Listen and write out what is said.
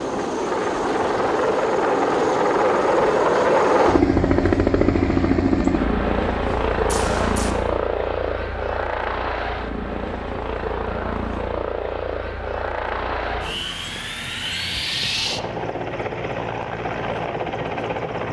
(no speech)